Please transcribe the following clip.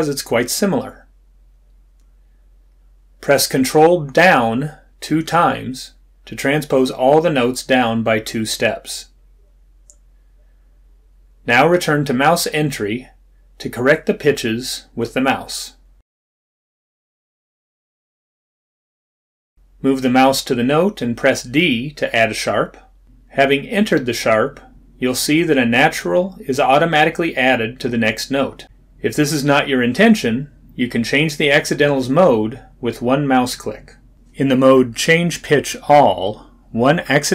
it's quite similar. Press Ctrl down 2 times to transpose all the notes down by 2 steps. Now return to mouse entry to correct the pitches with the mouse. Move the mouse to the note and press D to add a sharp. Having entered the sharp, you'll see that a natural is automatically added to the next note. If this is not your intention, you can change the accidentals mode with 1 mouse click. In the mode Change Pitch All, one accidental